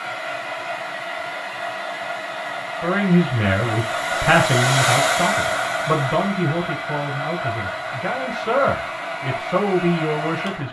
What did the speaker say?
Spurring his mare was passing without stopping, but Don Quixote called out to him, "Gallant sir, if so be your worship is